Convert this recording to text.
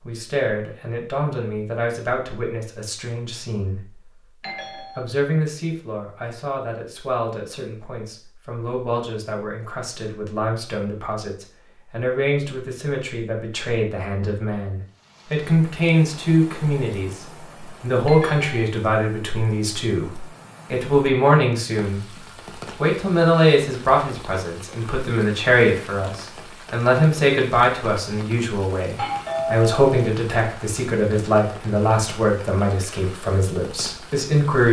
We stared, and it dawned on me that I was about to witness a strange scene. Observing the seafloor, I saw that it swelled at certain points from low bulges that were encrusted with limestone deposits and arranged with a symmetry that betrayed the hand of man. It contains 2 communities. The whole country is divided between these 2. It will be morning soon. Wait till Menelaus has brought his presents and put them in the chariot for us, and let him say goodbye to us in the usual way. I was hoping to detect the secret of his life in the last word that might escape from his lips. This inquiry